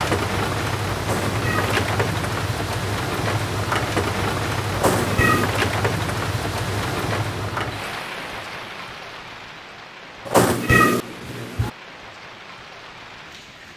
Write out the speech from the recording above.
(no speech)